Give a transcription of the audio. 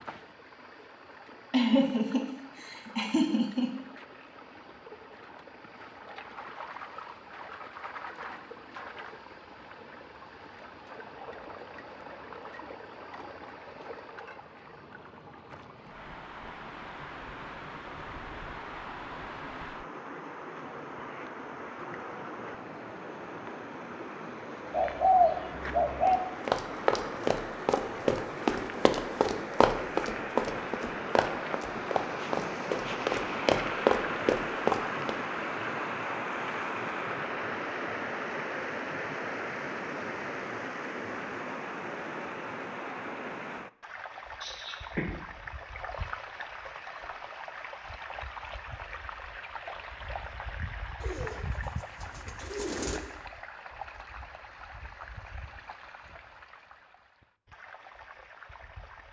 (no speech)